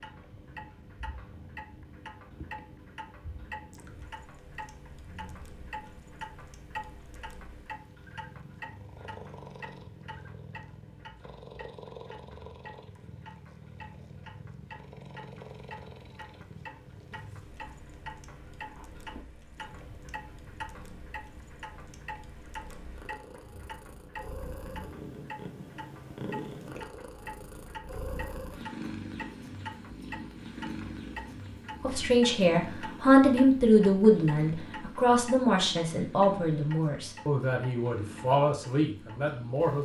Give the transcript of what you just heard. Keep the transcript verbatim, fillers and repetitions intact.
Of strange hair hunted him through the woodland, across the marshes and over the moors. Oh, that he would fall asleep and let more